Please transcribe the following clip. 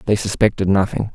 They suspected nothing.